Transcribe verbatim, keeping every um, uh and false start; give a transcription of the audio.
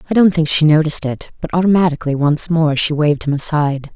I don't think she noticed it, but automatically once more she waved him aside.